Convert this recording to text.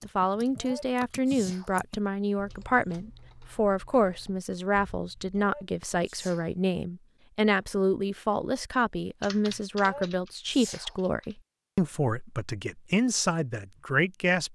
The following Tuesday afternoon brought to my New York apartment, for of course Mrs. Raffles did not give Sykes her right name, an absolutely faultless copy of Mrs. Rockerbilt's chiefest glory. For it, but to get inside that great gas